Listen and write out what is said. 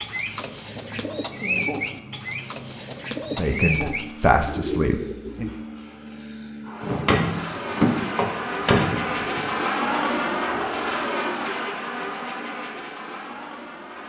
Vacant. Fast asleep.